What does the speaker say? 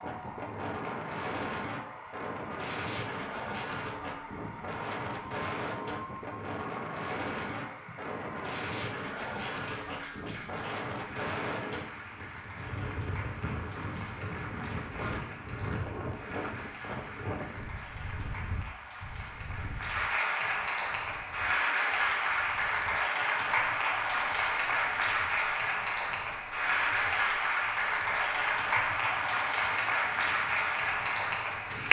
(no speech)